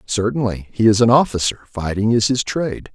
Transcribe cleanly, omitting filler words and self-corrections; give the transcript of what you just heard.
Certainly, he is an officer. Fighting is his trade.